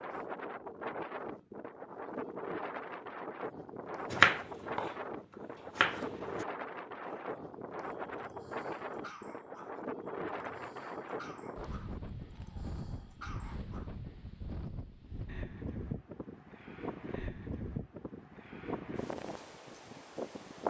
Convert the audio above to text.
(no speech)